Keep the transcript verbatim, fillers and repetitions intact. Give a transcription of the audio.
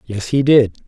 Yes, he did.